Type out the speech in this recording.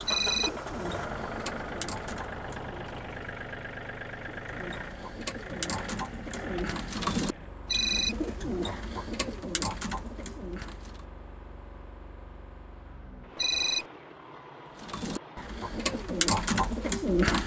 (no speech)